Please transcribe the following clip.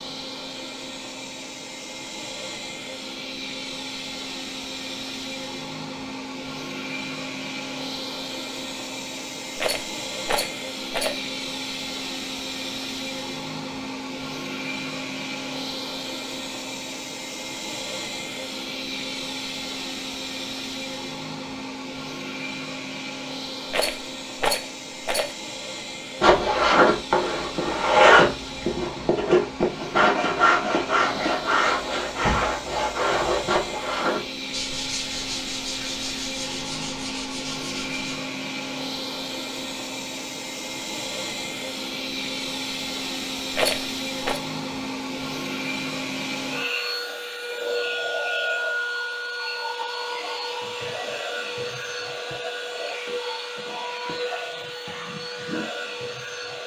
(no speech)